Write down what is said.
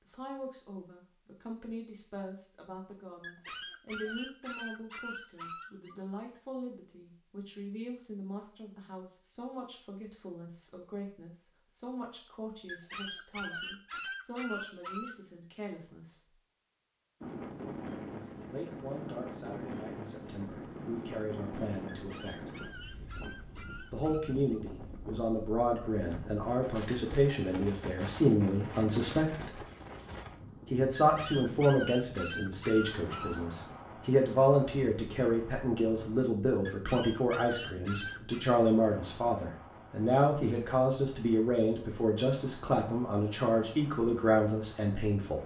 The fireworks over, the company dispersed about the gardens and beneath the marble porticos with the delightful liberty which reveals in the master of the house so much forgetfulness of greatness, so much courteous hospitality, so much magnificent carelessness. Late one dark Saturday night in September, we carried our plan into effect. The whole community was on the broad grin, and our participation in the affair seemingly unsuspected. He had sought to inform against us in the stagecoach business. He had volunteered to carry Pettingill's little bill for 24 ice creams to Charlie Martin's father, and now he had caused us to be arraigned before Justice Clapham on a charge equally groundless and painful.